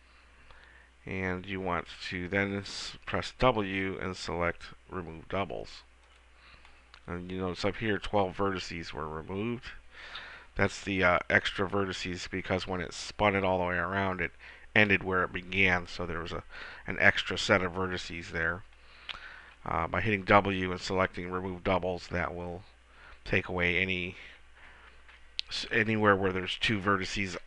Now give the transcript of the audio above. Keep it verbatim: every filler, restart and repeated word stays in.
And you want to then press W and select remove doubles. And you notice up here twelve vertices were removed. That's the uh, extra vertices because when it spun it all the way around, it ended where it began. So there was a an extra set of vertices there. Uh, by hitting W and selecting remove doubles, that will take away any anywhere where there's two vertices